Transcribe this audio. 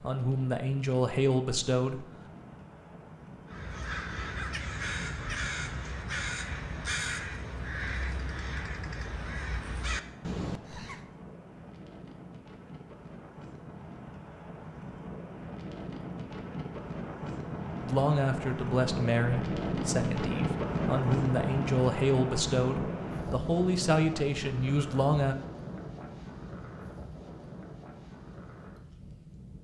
on whom the angel hail bestowed. Long after the Blessed Mary, second Eve, on whom the angel hail bestowed, the holy salutation used long after